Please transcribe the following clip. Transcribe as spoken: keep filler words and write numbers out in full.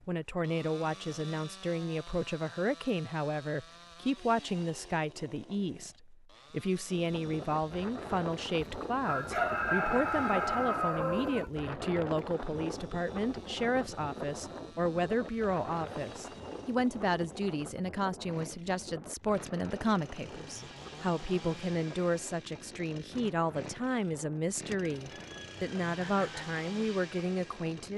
When a tornado watch is announced during the approach of a hurricane, however, keep watching the sky to the east. If you see any revolving, funnel-shaped clouds, report them by telephone immediately to your local police department, sheriff's office, or Weather Bureau office. He went about his duties in a costume which suggested the sportsman of the comic papers. How people can endure such extreme heat all the time is a mystery. Is it not about time we were getting acquainted